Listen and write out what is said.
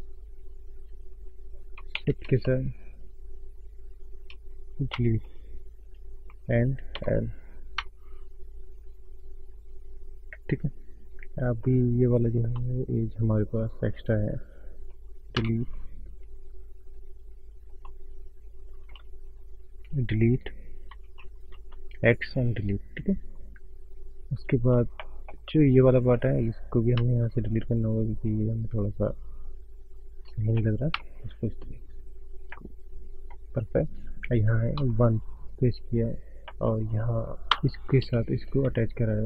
Güzel. Delete and L, ठीक है। अभी ये वाला जो है एज हमारे पास एक्स्ट्रा है, डिलीट एक्स एंड डिलीट, ठीक है। उसके बाद जो ये वाला पार्ट है इसको भी हमें यहाँ से डिलीट करना होगा क्योंकि ये हमें थोड़ा सा सही नहीं लग रहा, इसको इस तरीके परफेक्ट। यहाँ है 1 पेस्ट किया और यहाँ इसके साथ इसको अटैच करा है।